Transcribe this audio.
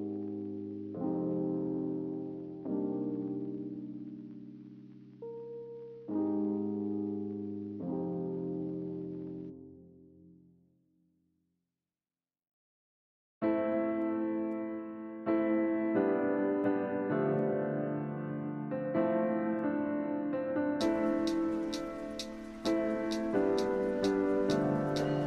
(no speech)